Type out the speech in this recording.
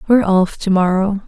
We're off tomorrow.